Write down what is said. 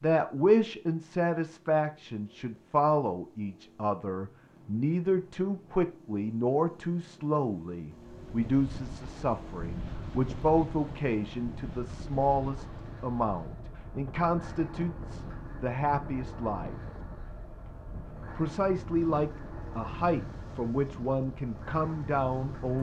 that wish and satisfaction should follow each other, neither too quickly nor too slowly, reduces the suffering which both occasion to the smallest amount, and constitutes the happiest life. Precisely like a height from which one can come down only